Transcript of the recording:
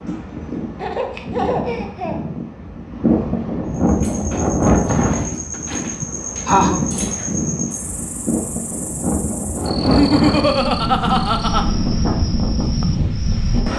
Ha!